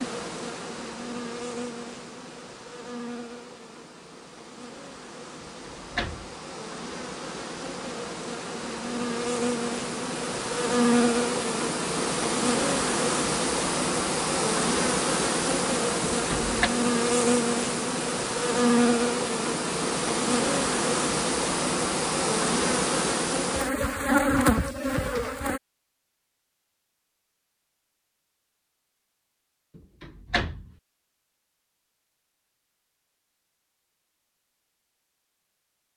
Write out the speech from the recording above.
(no speech)